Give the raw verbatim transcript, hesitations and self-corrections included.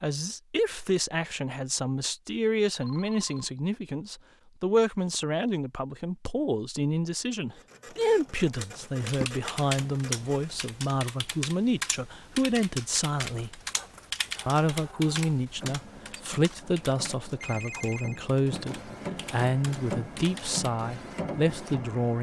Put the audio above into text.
As if this action had some mysterious and menacing significance, the workmen surrounding the publican paused in indecision. Impudence! They heard behind them the voice of Marfa Kuzminichna, who had entered silently. Marfa Kuzminichna flicked the dust off the clavichord and closed it, and with a deep sigh left the drawing